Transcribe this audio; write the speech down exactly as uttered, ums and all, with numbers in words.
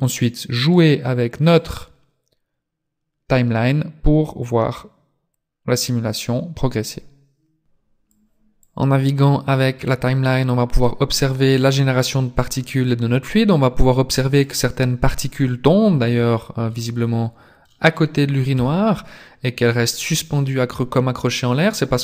ensuite jouer avec notre timeline pour voir la simulation progresser. En naviguant avec la timeline, on va pouvoir observer la génération de particules de notre fluide. On va pouvoir observer que certaines particules tombent, d'ailleurs euh, visiblement à côté de l'urinoir, et qu'elles restent suspendues accro- comme accrochées en l'air. C'est parce